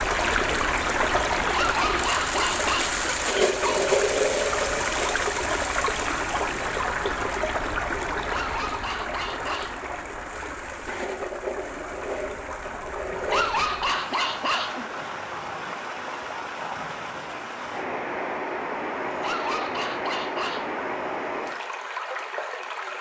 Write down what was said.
(no speech)